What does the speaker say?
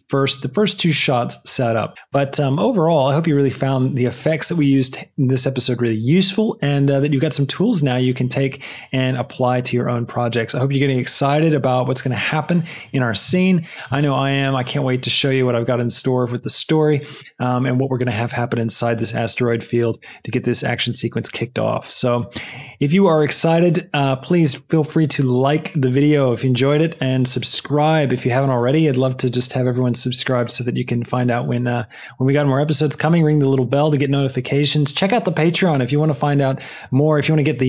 the first two shots set up. But overall, I hope you really found the effects that we used in this episode really useful, and that you've got some tools now you can take and apply to your own projects. I hope you're getting excited about what's going to happen in our scene. I know I am. I can't wait to show you what I've got in store with the story and what we're going to have happen inside this asteroid field to get this action sequence kicked off. So if you are excited, please feel free to like the video if you enjoyed it, and subscribe if you haven't already. I'd love to just have everyone subscribe so that you can find out when we got more episodes coming. Ring the little bell to get notifications. Check out the Patreon if you want to find out more, if you want to get the